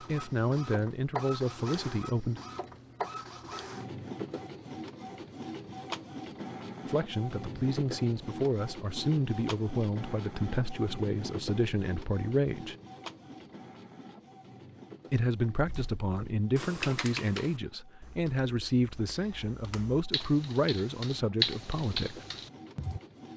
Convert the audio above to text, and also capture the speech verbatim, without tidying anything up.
if now and then intervals of felicity opened. Reflection that the pleasing scenes before us are soon to be overwhelmed by the tempestuous waves of sedition and party rage. It has been practiced upon in different countries and ages, and has received the sanction of the most approved writers on the subject of politics.